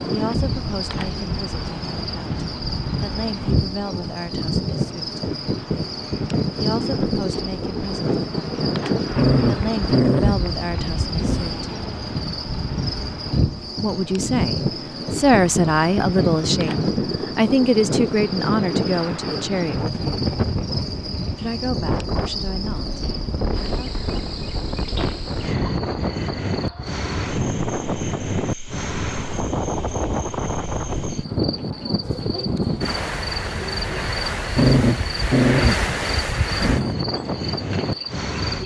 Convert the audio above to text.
He also proposed to make him visit to At length he prevailed with Aretas in his suit. He also proposed to make him present to At length he prevailed with Aretas in his suit. What would you say? Sir, said I, a little ashamed, I think it is too great an honor to go into the chariot with you. Should I go back, or should I not?